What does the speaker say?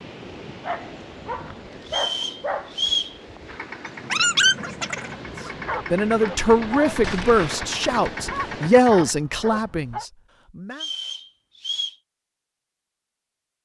Then another terrific burst, shouts, yells, and clappings.